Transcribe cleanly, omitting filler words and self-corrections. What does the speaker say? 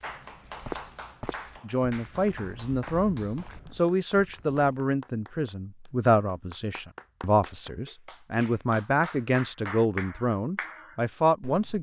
join the fighters in the throne room, so we searched the labyrinthine prison without opposition of officers, and with my back against a golden throne, I fought once again